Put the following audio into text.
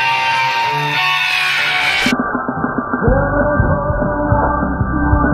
(no speech)